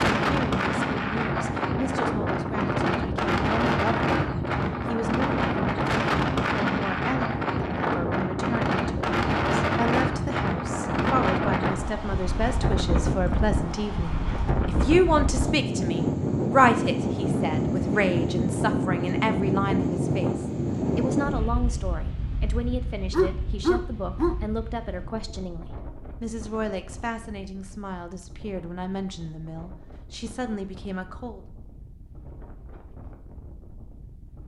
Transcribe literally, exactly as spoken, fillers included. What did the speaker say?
Hearing this sweet news, Mister Smoker's gratitude became more loving. He was more eloquent and more eloquent than ever when returning to her house. I left the house, followed by my stepmother's best wishes for a pleasant evening. "If you want to speak to me, write it," he said, with rage and suffering in every line of his face. It was not a long story, and when he had finished it, he shut the book and looked up at her questioningly. Missus Roylake's fascinating smile disappeared when I mentioned the mill. She suddenly became a cold,